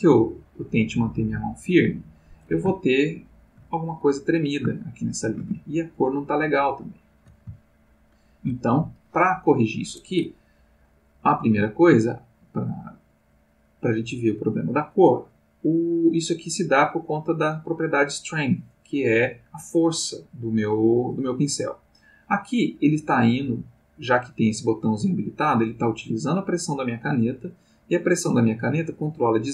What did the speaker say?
se eu tente manter minha mão firme, eu vou ter alguma coisa tremida aqui nessa linha. E a cor não está legal também. Então, para corrigir isso aqui, a primeira coisa, para a gente ver o problema da cor, isso aqui se dá por conta da propriedade strength, que é a força do meu pincel. Aqui ele está indo, já que tem esse botãozinho habilitado, ele está utilizando a pressão da minha caneta, e a pressão da minha caneta controla